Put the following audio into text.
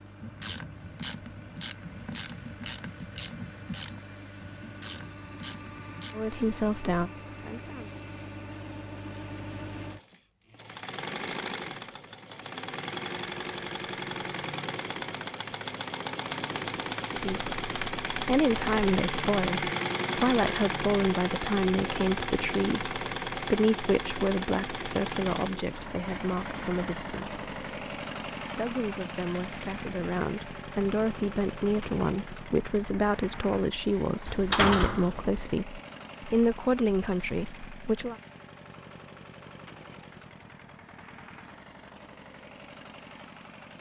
Lowered himself down and found it. And in time they spoiled. Twilight had fallen by the time they came to the trees, beneath which were the black circular objects they had marked from a distance. Dozens of them were scattered around, and Dorothy bent near to one, which was about as tall as she was, to examine it more closely. In the Quadling country, which lies